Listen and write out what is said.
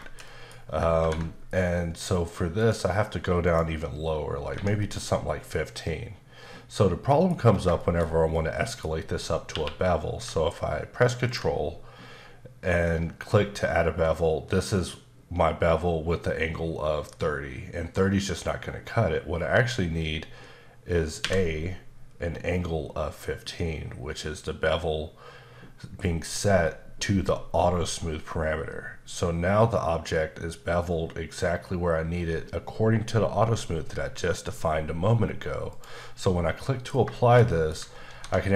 And so for this, I have to go down even lower, like maybe to something like 15. So the problem comes up whenever I want to escalate this up to a bevel. So if I press Control and click to add a bevel, this is my bevel with the angle of 30, and 30 is just not going to cut it. What I actually need is an angle of 15, which is the bevel being set to the auto smooth parameter. So now the object is beveled exactly where I need it according to the auto smooth that I just defined a moment ago. So when I click to apply this,